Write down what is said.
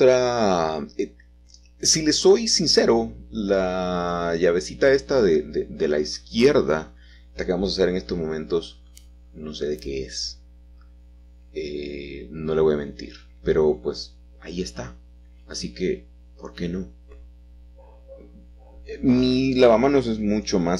Si les soy sincero, la llavecita esta de la izquierda, esta que vamos a hacer en estos momentos, no sé de qué es. No le voy a mentir, pero pues ahí está. Así que, ¿por qué no? Mi lavamanos es mucho más